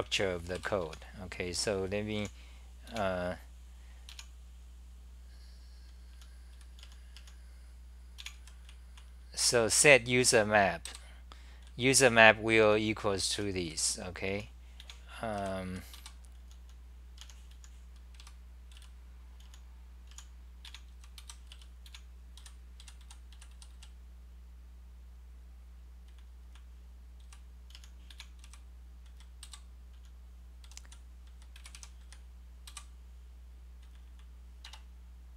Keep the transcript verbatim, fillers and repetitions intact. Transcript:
structure of the code. Okay, so let me uh, so set user map. User map will equals to this. Okay, um,